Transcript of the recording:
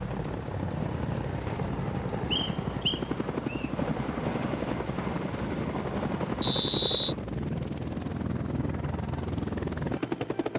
(no speech)